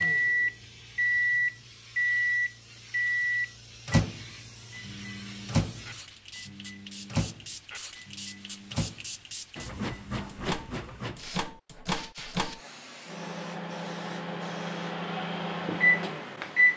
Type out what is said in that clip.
(no speech)